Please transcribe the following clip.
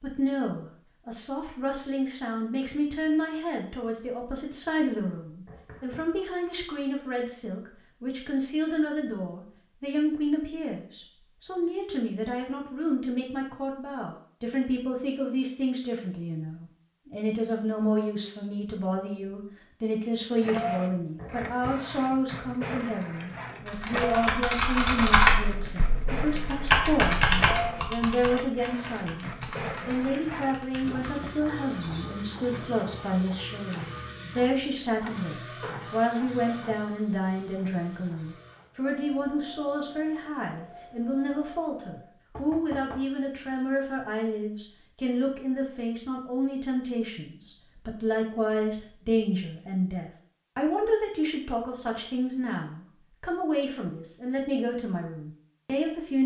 But no, a soft rustling sound makes me turn my head towards the opposite side of the room, and from behind a screen of red silk, which concealed another door, the young Queen appears, so near to me that I have not room to make my court bow. Different people think of these things differently, you know, and it is of no more use for me to bother you than it is for you to bother me. But our sorrows come from heaven, as do our blessings and need to be accepted. It was past 4, I think. Then there was again silence. Then Lady Clavering went up to her husband and stood close by his shoulder. There she sat and wept, while he went down and dined and drank alone. Assuredly one who soars very high and will never falter, who, without even a tremor of her eyelids, can look in the face not only temptations, but likewise danger and death. I wonder that you should talk of such things now. Come away from this and let me go to my room. The day of the funeral